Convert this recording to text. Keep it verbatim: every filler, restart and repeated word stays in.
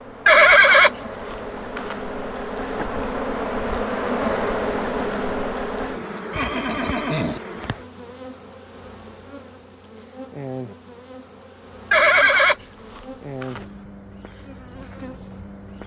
And and